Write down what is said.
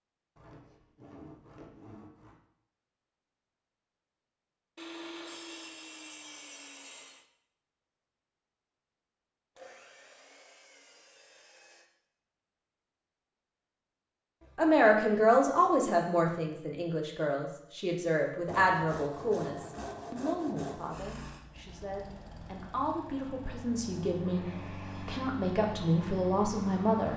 "American girls always have more things than English girls," she observed with admirable coolness. "Lonely, father," she said, "and all the beautiful presents you give me cannot make up to me for the loss of my mother."